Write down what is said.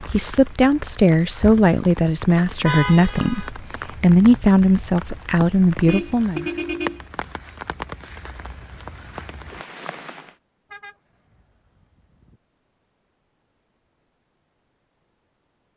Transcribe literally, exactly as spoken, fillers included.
He slipped downstairs so lightly that his master heard nothing, and then he found himself out in the beautiful night.